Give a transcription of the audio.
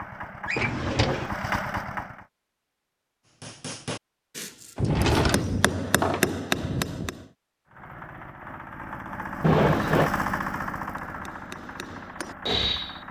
(no speech)